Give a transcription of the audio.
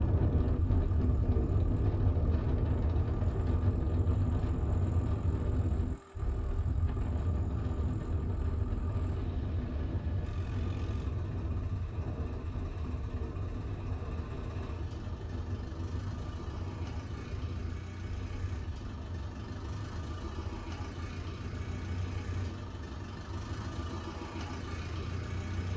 (no speech)